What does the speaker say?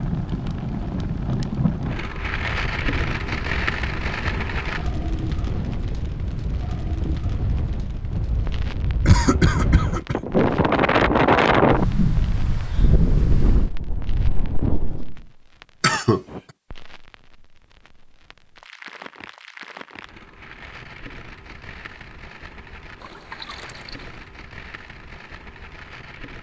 (no speech)